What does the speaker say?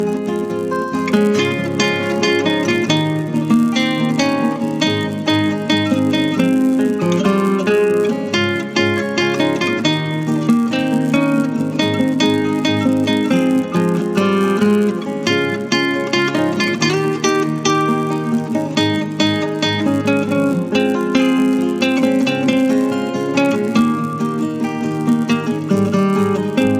(no speech)